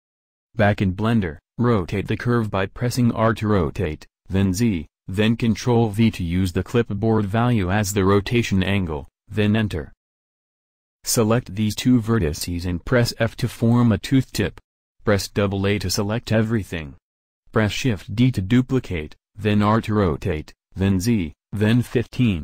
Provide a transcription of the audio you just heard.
Back in Blender, rotate the curve by pressing R to rotate, then Z, then Ctrl V to use the clipboard value as the rotation angle, then enter. Select these two vertices and press F to form a tooth tip. Press AA to select everything. Press Shift D to duplicate, then R to rotate, then Z, then 15.